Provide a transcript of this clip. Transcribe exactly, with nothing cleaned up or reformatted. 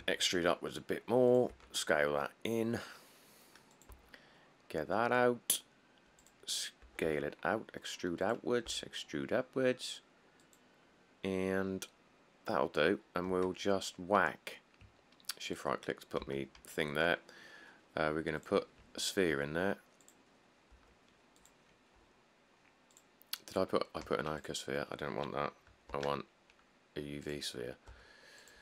extrude upwards a bit more, scale that in, get that out, scale it out, extrude outwards, extrude upwards, and that'll do. And we'll just whack, shift right click to put me thing there. Uh, we're going to put a sphere in there. Did I put, I put an icosphere? I don't want that. I want a U V sphere.